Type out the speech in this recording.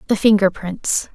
The fingerprints.